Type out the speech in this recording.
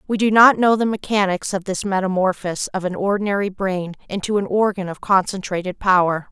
We do not know the mechanics of this metamorphosis of an ordinary brain into an organ of concentrated power.